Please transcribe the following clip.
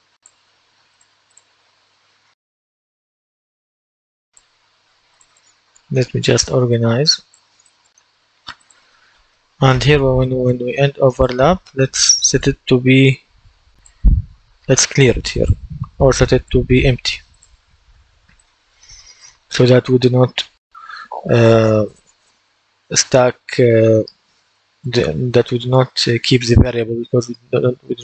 Let me just organize. And here when we end overlap, let's set it to be, let's clear it here, or set it to be empty, so that we do not stack that we do not keep the variable, because we do